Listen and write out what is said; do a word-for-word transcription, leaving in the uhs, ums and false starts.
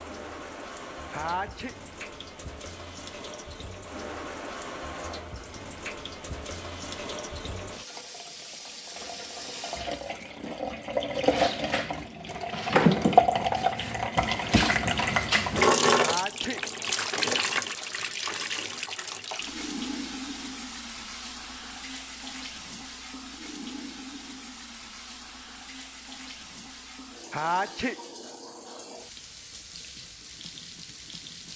Hachi. Hachi. Hachi.